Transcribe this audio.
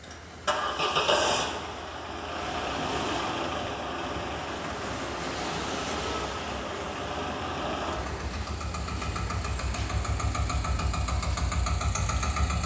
(no speech)